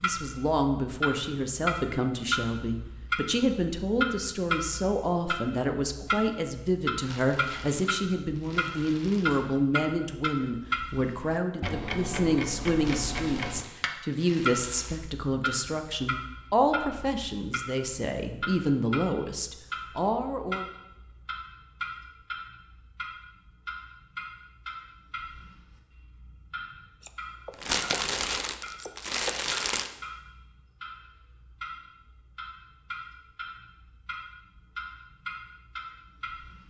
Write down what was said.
This was long before she herself had come to Shelby, but she had been told the story so often that it was quite as vivid to her as if she had been one of the innumerable men and women who had crowded the glistening, swimming streets to view this spectacle of destruction. All professions, they say, even the lowest, are or